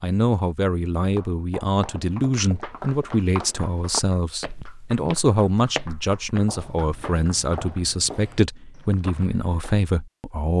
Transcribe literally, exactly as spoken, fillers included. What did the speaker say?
I know how very liable we are to delusion in what relates to ourselves, and also how much the judgments of our friends are to be suspected when given in our favor. Oh.